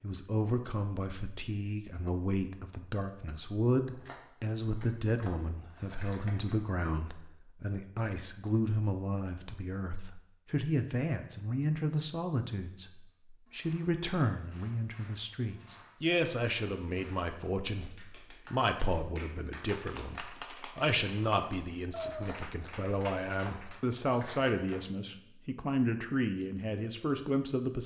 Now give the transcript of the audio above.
He was overcome by fatigue and the weight of the darkness would, as with the dead woman, have held him to the ground, and the ice glued him alive to the earth. Should he advance and re-enter the solitudes? Should he return and re-enter the streets? Yes, I should have made my fortune. My part would have been a different one. I should not be the insignificant fellow I am. The south side of the isthmus, he climbed a tree and had his first glimpse of the Pacific.